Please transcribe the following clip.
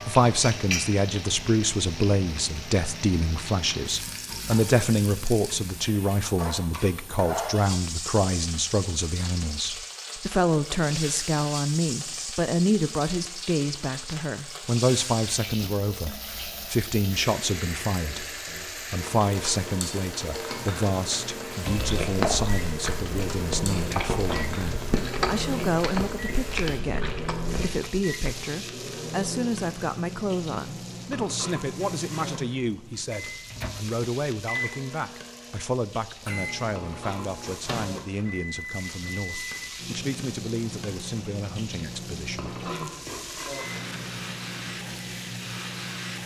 For 5 seconds, the edge of the spruce was ablaze of death-dealing flashes, and the deafening reports of the 2 rifles and the big Colt drowned the cries and struggles of the animals. The fellow turned his scowl on me, but Anita brought his gaze back to her. When those 5 seconds were over, 15 shots had been fired, and 5 seconds later, the vast, beautiful silence of the wilderness night had fallen again. I shall go and look at the picture again, if it be a picture, as soon as I've got my clothes on. Little snippet, what does it matter to you, he said, and rode away without looking back. I followed back on their trail and found after a time that the Indians had come from the north, which leads me to believe that they were simply on a hunting expedition.